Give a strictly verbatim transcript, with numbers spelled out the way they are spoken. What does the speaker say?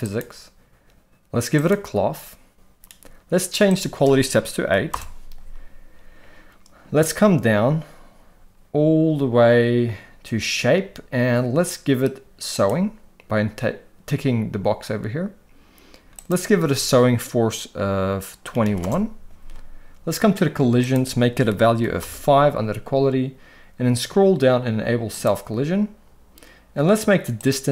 physics. Let's give it a cloth. Let's change the quality steps to eight. Let's come down all the way to shape and let's give it sewing by ticking the box over here. Let's give it a sewing force of twenty-one. Let's come to the collisions, make it a value of five under the quality, and then scroll down and enable self collision. And let's make the distance